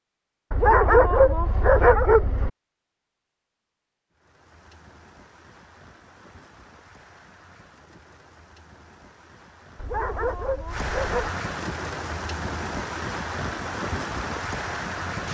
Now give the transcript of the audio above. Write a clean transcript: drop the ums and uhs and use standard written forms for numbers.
(no speech)